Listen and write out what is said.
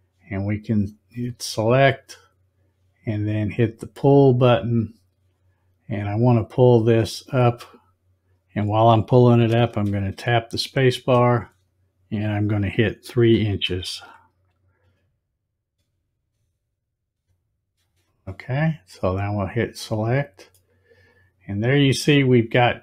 and we can hit select and then hit the pull button. And I want to pull this up. And while I'm pulling it up, I'm going to tap the space bar and I'm going to hit 3 inches. Okay, so now we'll hit select. And there you see we've got